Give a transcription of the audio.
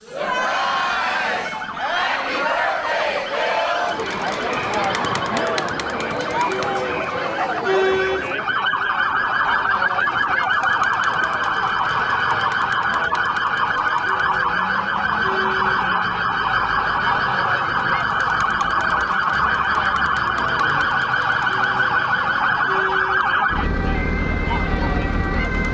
(no speech)